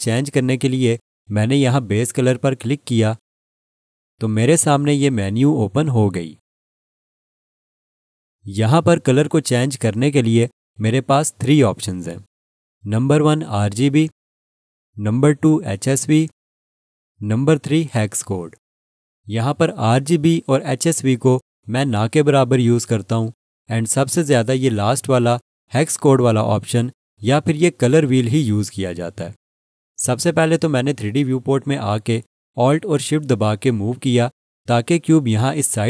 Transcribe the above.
Change करने के लिए मैंने यहाँ बेस कलर पर क्लिक किया तो मेरे सामने ये मेन्यू ओपन हो गई। यहाँ पर कलर को चेंज करने के लिए मेरे पास 3 ऑप्शंस हैं। Number 1 RGB, number 2 HSV, number 3 hex code. यहाँ पर RGB और HSV को मैं ना के बराबर यूज़ करता हूँ एंड सबसे ज़्यादा ये लास्ट वाला हेक्स कोड वाला ऑप्शन या फिर ये कलर व्हील ही यूज़ किया जाता है। सबसे पहले तो मैंने 3D व्यू पोर्ट में आके ऑल्ट और शिफ्ट दबा के मूव किया ताकि क्यूब यहाँ इस साइड